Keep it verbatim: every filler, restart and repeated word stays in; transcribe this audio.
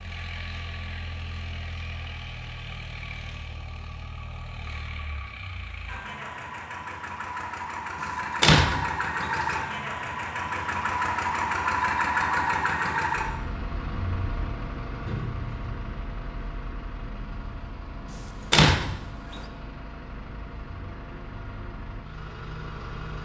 (no speech)